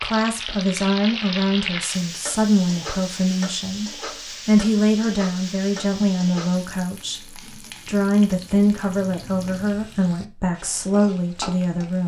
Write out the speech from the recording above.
clasp of his arm around her seemed suddenly a profanation, and he laid her down very gently on the low couch, drawing the thin coverlet over her, and went back slowly to the other room.